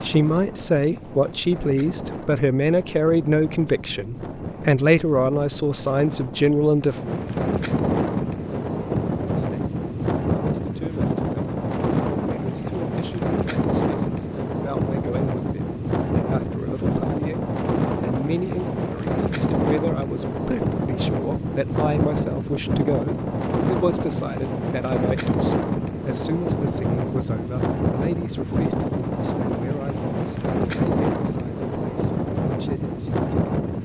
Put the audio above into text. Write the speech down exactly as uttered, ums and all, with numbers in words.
She might say what she pleased, but her manner carried no conviction, and later on I saw signs of general indifference. I was determined to go. Letters to have issued with my hostesses about my going with them, and after a little parleying, and many inquiries as to whether I was perfectly sure that I myself wished to go, it was decided that I might do so. As soon as the singing was over, the ladies requested me to stay where I was, and I went beside the place from which it had seemed to come.